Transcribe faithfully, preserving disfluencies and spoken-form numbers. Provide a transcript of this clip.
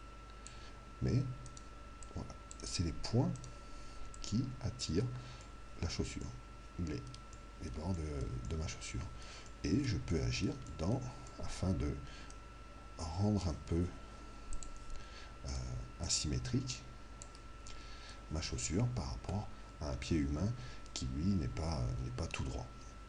Mais voilà, c'est les points qui attirent la chaussure, les, les bords de, de ma chaussure. Et je peux agir dans, afin de rendre un peu euh, asymétrique ma chaussure par rapport à un pied humain qui lui n'est pas, n'est pas tout droit.